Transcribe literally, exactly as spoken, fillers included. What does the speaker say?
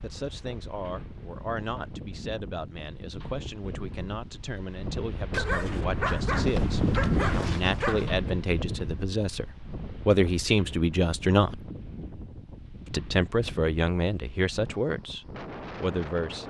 That such things are, or are not, to be said about men is a question which we cannot determine until we have discovered what justice is, naturally advantageous to the possessor, whether he seems to be just or not. To temperance for a young man to hear such words, or the verse,